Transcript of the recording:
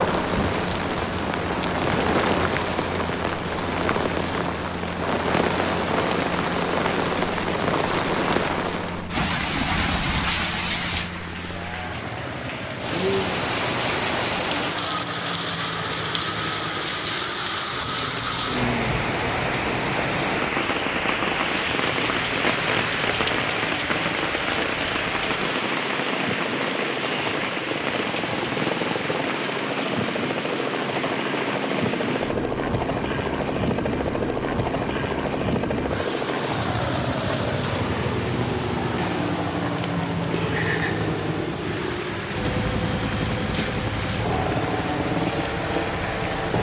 (no speech)